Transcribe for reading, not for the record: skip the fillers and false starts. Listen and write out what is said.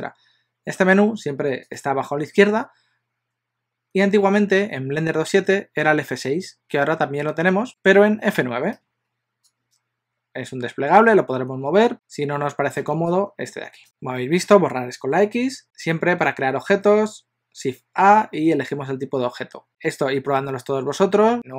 Este menú siempre está abajo a la izquierda y antiguamente en Blender 2.7 era el F6, que ahora también lo tenemos, pero en F9. Es un desplegable, lo podremos mover, si no nos parece cómodo, este de aquí. Como habéis visto, borrar es con la X, siempre para crear objetos, Shift A y elegimos el tipo de objeto. Esto ir probándolos todos vosotros, no